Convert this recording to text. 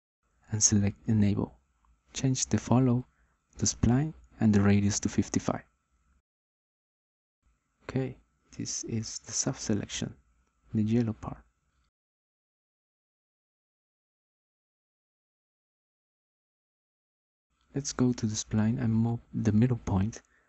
and select Enable. Change the follow, the spline and the radius to 55. Okay, this is the soft selection, the yellow part. Let's go to the spline and move the middle point